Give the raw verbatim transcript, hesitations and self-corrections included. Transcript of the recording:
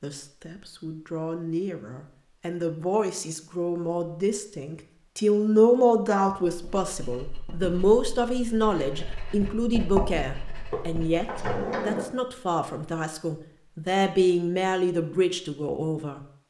The steps would draw nearer, and the voices grow more distinct, till no more doubt was possible. The most of his knowledge included Beaucaire, and yet that's not far from Tarascon, there being merely the bridge to go over.